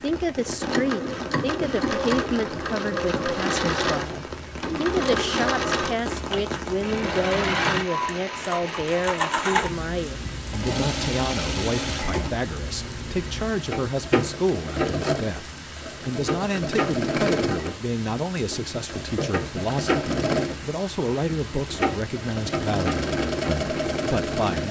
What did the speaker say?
Think of the street. Think of the pavement covered with passers-by. Think of the shops past which women go and come with necks all bare and seem to admire. And did not Theano, the wife of Pythagoras, take charge of her husband's school after his death? And does not antiquity credit her with being not only a successful teacher of philosophy, but also a writer of books of recognized value? But by